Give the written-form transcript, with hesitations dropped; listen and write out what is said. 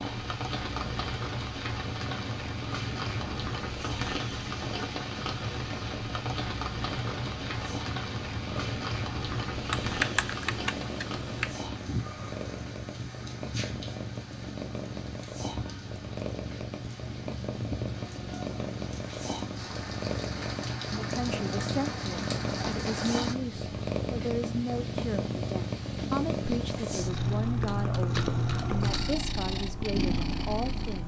country was suffering, but it was no use, for there is no cure for death. Muhammad preached that there was one God only, and that this God was greater than all things,